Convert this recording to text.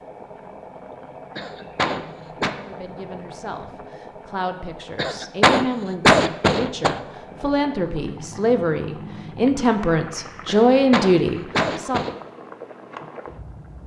been given herself. Cloud pictures, Abraham Lincoln, nature, philanthropy, slavery, intemperance, joy and duty.